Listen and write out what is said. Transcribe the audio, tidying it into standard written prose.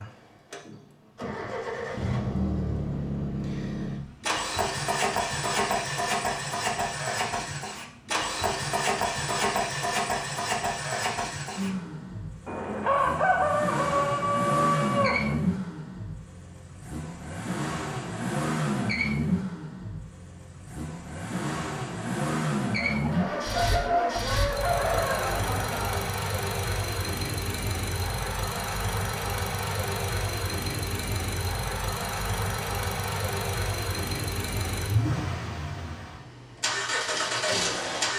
(no speech)